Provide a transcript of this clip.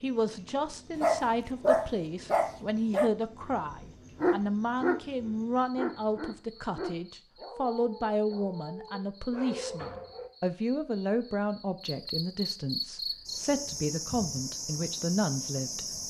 He was just in sight of the place when he heard a cry, and a man came running out of the cottage, followed by a woman and a policeman. A view of a low brown object in the distance, said to be the convent in which the nuns lived,